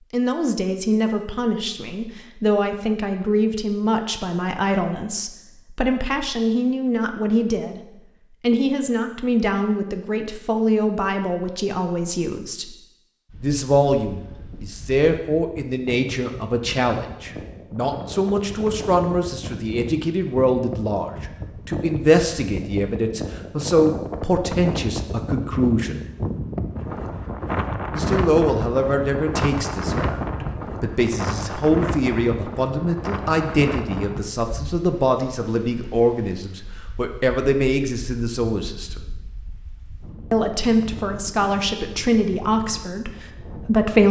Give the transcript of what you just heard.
In those days he never punished me, though I think I grieved him much by my idleness; but in passion he knew not what he did, and he has knocked me down with the great folio Bible which he always used. This volume is therefore in the nature of a challenge, not so much to astronomers as to the educated world at large, to investigate the evidence of so portentous a conclusion. Mr. Lowell, however, never takes this ground, but bases his whole theory on the fundamental identity of the substance of the bodies of living organisms wherever they may exist in the solar system. I'll attempt for a scholarship at Trinity, Oxford, but failing